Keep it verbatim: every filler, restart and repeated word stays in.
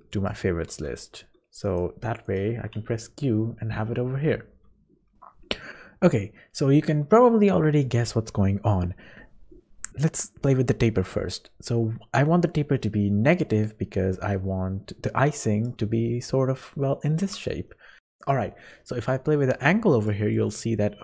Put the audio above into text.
to my favorites list. So that way I can press Q and have it over here. Okay, so you can probably already guess what's going on. Let's play with the taper first. So I want the taper to be negative because I want the icing to be sort of, well, in this shape. All right, so if I play with the angle over here, you'll see that,